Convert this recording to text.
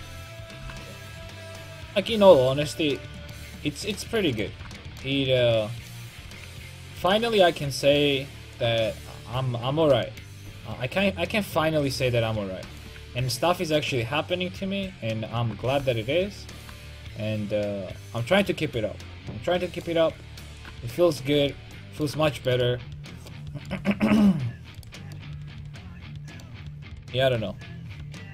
Like, in all honesty, it's pretty good. Finally I can say that I'm alright. I can finally say that I'm alright. And stuff is actually happening to me, and I'm glad that it is. And I'm trying to keep it up. It feels good. Feels much better. Yeah, I don't know.